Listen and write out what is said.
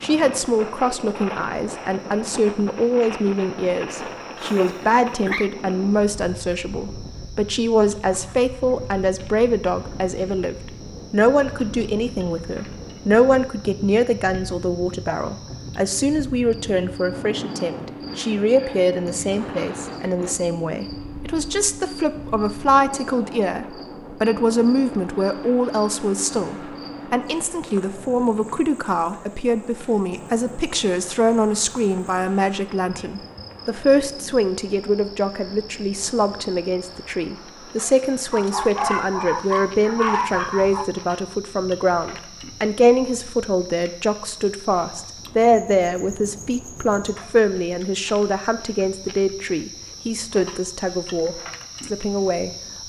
She had small cross-looking eyes and uncertain, always moving ears. She was bad-tempered and most unsociable, but she was as faithful and as brave a dog as ever lived. No one could do anything with her. No one could get near the guns or the water barrel. As soon as we returned for a fresh attempt, she reappeared in the same place and in the same way. It was just the flip of a fly-tickled ear, but it was a movement where all else was still. And instantly the form of a kudu cow appeared before me as a picture is thrown on a screen by a magic lantern. The first swing to get rid of Jock had literally slogged him against the tree. The second swing swept him under it, where a bend in the trunk raised it about a foot from the ground. And gaining his foothold there, Jock stood fast. There, with his feet planted firmly and his shoulder humped against the dead tree, he stood this tug of war, slipping away,